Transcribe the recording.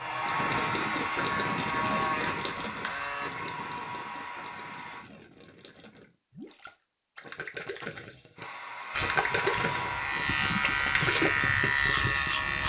(no speech)